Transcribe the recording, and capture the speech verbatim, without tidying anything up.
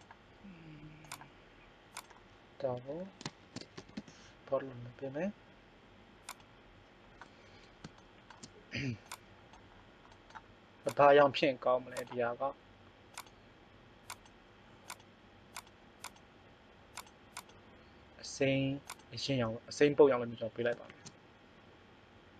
Double. Parlăm bine. Ba yang phian kaw ma le diya ka. A စိမ်းအရှင်းရောင်အစိမ်းပုတ်ရောင်လည်းမျိုးကျွန်တော်ပေးလိုက်ပါမယ်